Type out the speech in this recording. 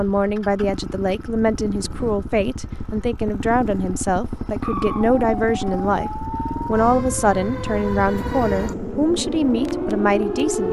One morning by the edge of the lake, lamenting his cruel fate, and thinking of drowning himself, that could get no diversion in life, when all of a sudden, turning round the corner, whom should he meet but a mighty decent